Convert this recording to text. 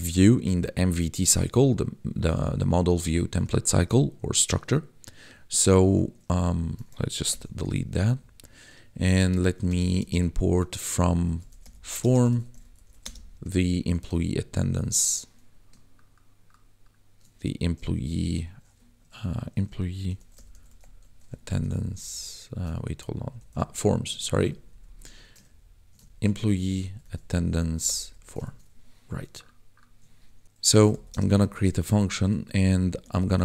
view in the MVT cycle, the model view template cycle or structure. So let's just delete that. And let me import from form the employee attendance, the employee attendance, wait, hold on, forms, sorry. Employee attendance form, right. So I'm gonna create a function and I'm gonna